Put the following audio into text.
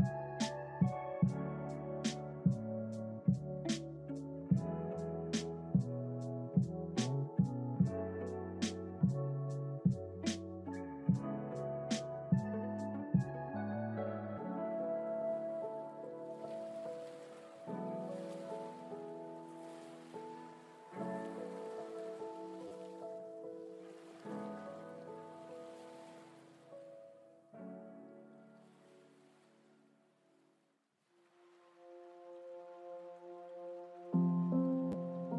(no speech)